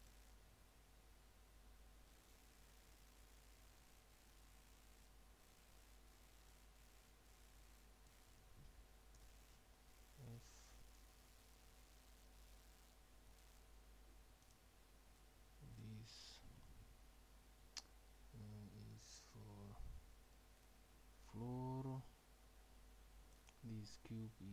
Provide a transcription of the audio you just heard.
This is for floor. This cube